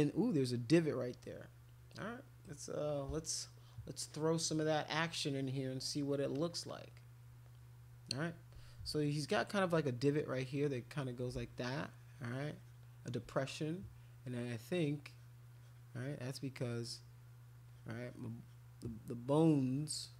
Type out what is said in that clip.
And ooh, there's a divot right there. All right, let's throw some of that action in here and see what it looks like. All right, so he's got kind of like a divot right here that kind of goes like that. All right, a depression, and then I think, all right, that's because, all right, the bones